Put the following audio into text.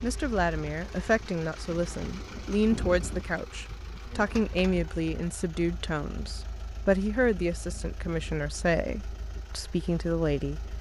Mr. Vladimir, affecting not to listen, leaned towards the couch, talking amiably in subdued tones, but he heard the assistant commissioner say, speaking to the lady,